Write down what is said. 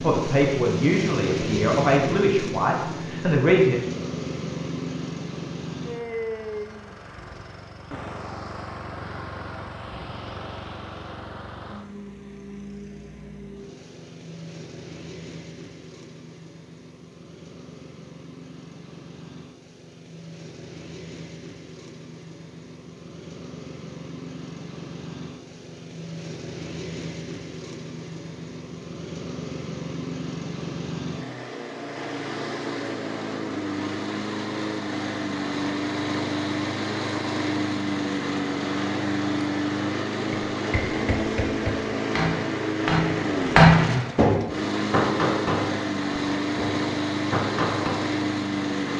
For the paper would usually appear of a bluish white, and the reason is